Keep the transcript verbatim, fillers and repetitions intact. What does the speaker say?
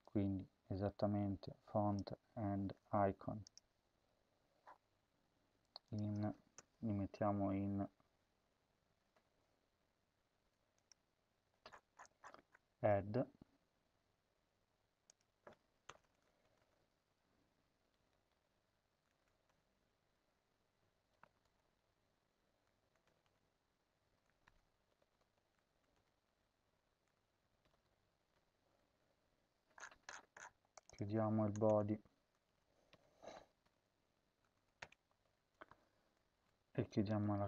quindi esattamente font and icon, in, li mettiamo in add, chiudiamo il body e chiudiamo la